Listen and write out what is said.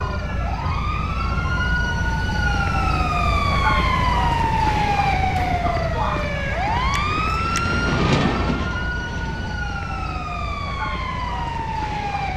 (no speech)